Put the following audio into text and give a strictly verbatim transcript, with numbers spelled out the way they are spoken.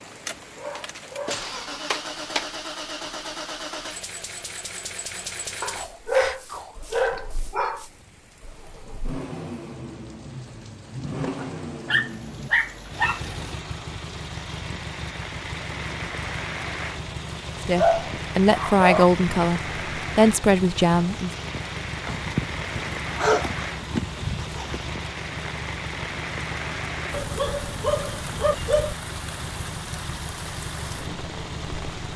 And let fry a golden colour, then spread with jam.